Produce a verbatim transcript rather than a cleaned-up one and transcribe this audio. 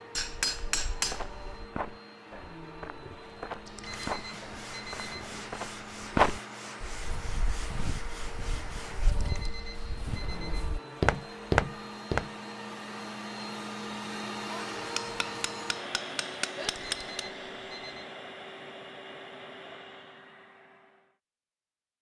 (no speech)